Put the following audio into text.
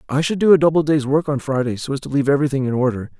I should do a double day's work on Friday so as to leave everything in order.